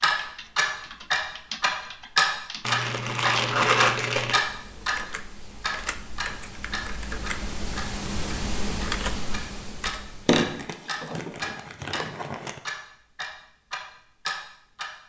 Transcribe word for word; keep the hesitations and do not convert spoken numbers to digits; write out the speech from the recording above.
(no speech)